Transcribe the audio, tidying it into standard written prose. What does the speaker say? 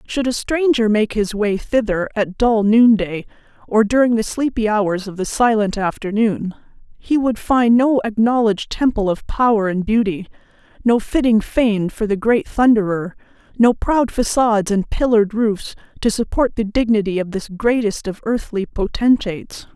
Should a stranger make his way thither at dull noonday, or during the sleepy hours of the silent afternoon, he would find no acknowledged temple of power and beauty, no fitting fane for the great thunderer, no proud facades and pillared roofs to support the dignity of this greatest of earthly potentates.